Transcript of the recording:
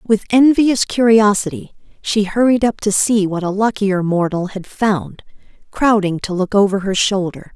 With envious curiosity, she hurried up to see what a luckier mortal had found, crowding to look over her shoulder.